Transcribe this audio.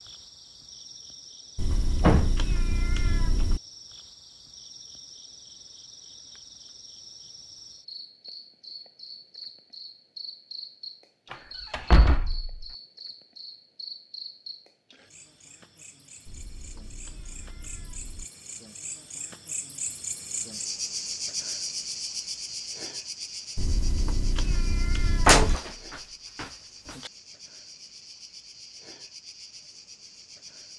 (no speech)